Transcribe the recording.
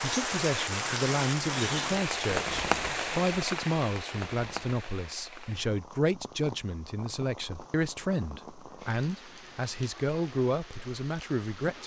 He took possession of the lands of Little Christchurch, 5 or 6 miles from Gladstonopolis, and showed great judgment in the selection. Dearest friend, and as his girl grew up, it was a matter of regret